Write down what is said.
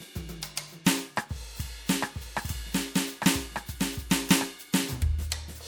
(no speech)